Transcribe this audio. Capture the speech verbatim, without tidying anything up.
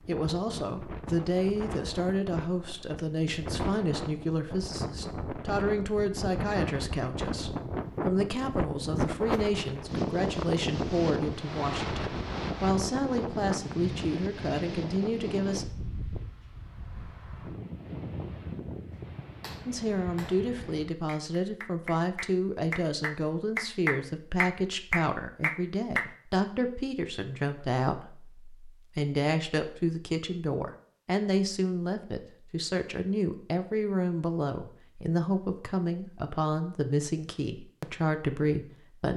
It was also the day that started a host of the nation's finest nuclear physicists tottering towards psychiatrist couches. From the capitals of the free nations, congratulation poured into Washington, while Sally placidly chewed her cud and continued to give us serum dutifully deposited from five to a dozen golden spheres of packaged powder every day. Doctor Peterson jumped out and dashed up to the kitchen door, and they soon left it to search anew every room below in the hope of coming upon the missing key. Charred debris